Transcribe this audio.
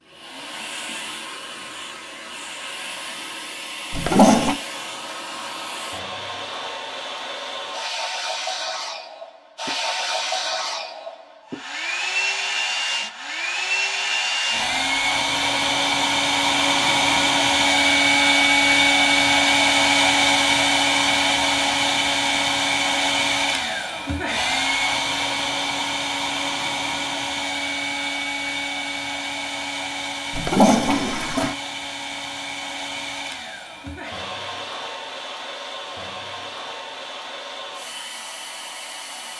(no speech)